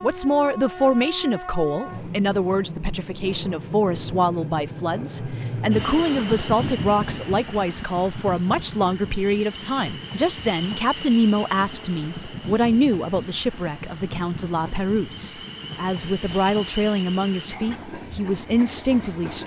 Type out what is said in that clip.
What's more, the formation of coal, in other words, the petrification of forests swallowed by floods, and the cooling of basaltic rocks likewise call for a much longer period of time. Just then, Captain Nemo asked me what I knew about the shipwreck of the Count de La Pérouse. As with the bridle trailing among his feet, he was instinctively